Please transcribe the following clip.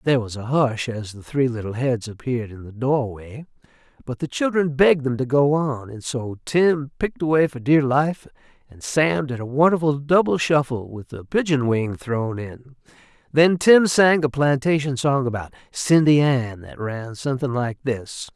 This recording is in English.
There was a hush as the three little heads appeared in the doorway, but the children begged them to go on, and so Tim picked away for dear life, and Sam did a wonderful double shuffle with the pigeon wing thrown in. Then Tim sang a plantation song about Cindy Ann that ran something like this.